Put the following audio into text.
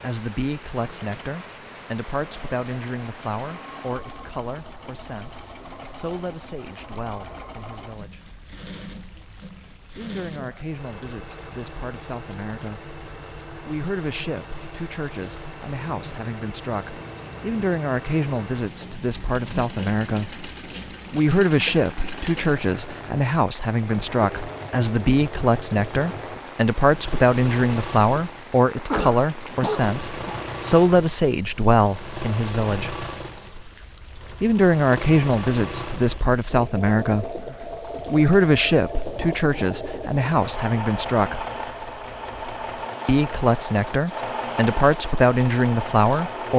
As the bee collects nectar, and departs without injuring the flower, or its colour or scent, so let a sage dwell in his village. Even during our occasional visits to this part of South America, we heard of a ship, 2 churches, and a house having been struck. Even during our occasional visits to this part of South America, we heard of a ship, 2 churches, and a house having been struck. As the bee collects nectar, and departs without injuring the flower, or its colour or scent, so let a sage dwell in his village. Even during our occasional visits to this part of South America, we heard of a ship, 2 churches, and a house having been struck. The bee collects nectar, and departs without injuring the flower,